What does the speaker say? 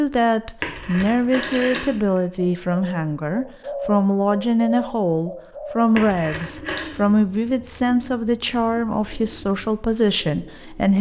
that nervous irritability from hunger, from lodging in a hole, from rags, from a vivid sense of the charm of his social position and